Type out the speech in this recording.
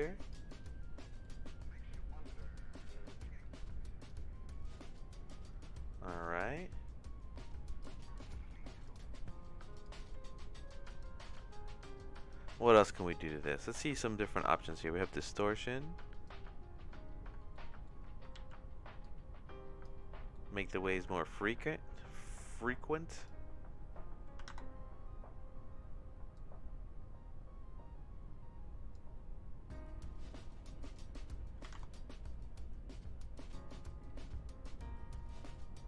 Alright. What else can we do to this? Let's see some different options here. We have distortion. Make the waves more frequent.